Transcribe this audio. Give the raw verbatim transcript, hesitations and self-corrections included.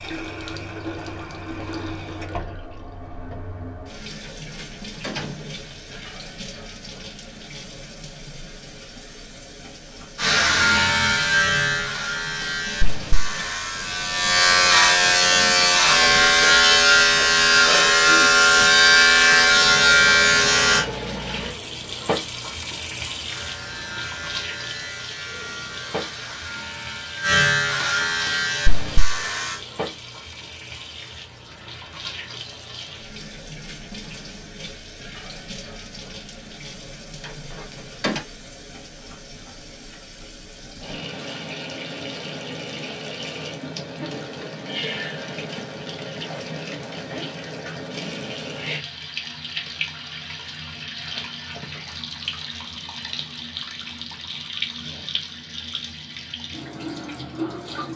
(no speech)